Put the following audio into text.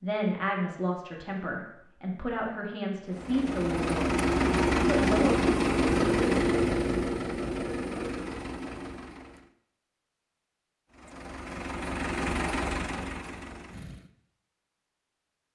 Then Agnes lost her temper and put out her hands to seize the little boy.